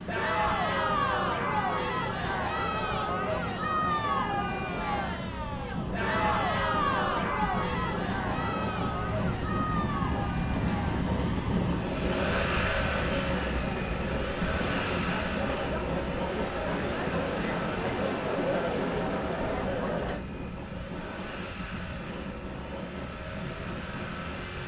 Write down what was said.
(no speech)